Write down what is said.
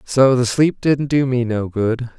So the sleep didn't do me no good,